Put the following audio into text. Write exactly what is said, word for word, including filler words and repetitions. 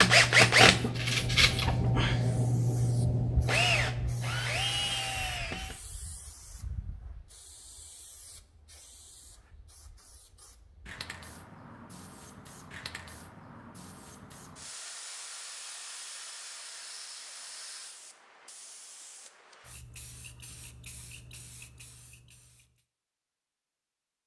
(no speech)